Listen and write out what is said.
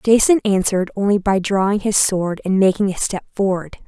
Jason answered only by drawing his sword and making a step forward.